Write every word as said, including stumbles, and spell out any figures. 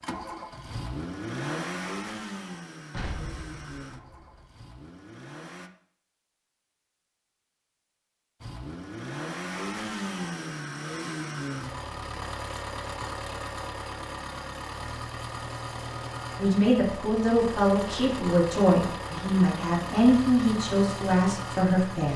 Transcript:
We've made a poor little fellow capable of joy, and he might have anything he chose to ask for her fare.